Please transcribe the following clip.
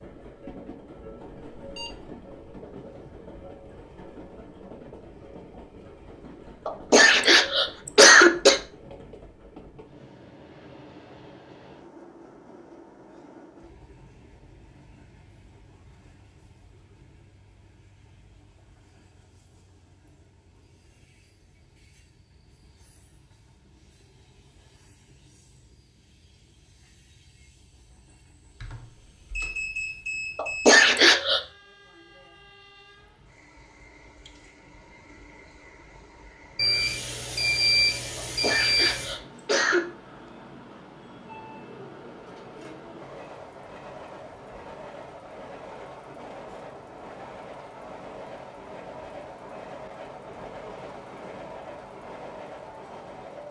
(no speech)